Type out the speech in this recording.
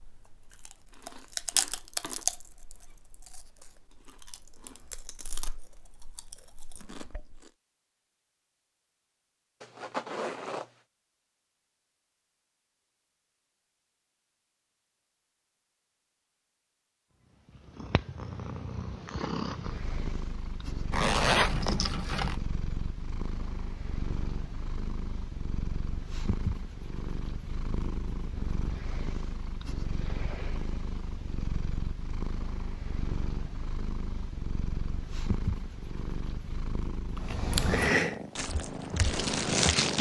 (no speech)